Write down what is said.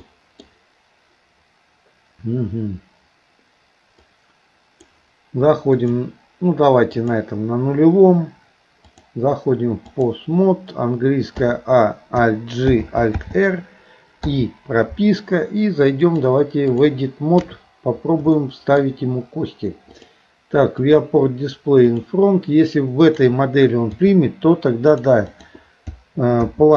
Угу. Заходим, ну давайте на этом, на нулевом. Заходим в PostMod, английская A, Alt-G, Alt-R и прописка. И зайдем, давайте в Edit Mode, попробуем вставить ему кости. Так, Viewport Display in Front. Если в этой модели он примет, то тогда да.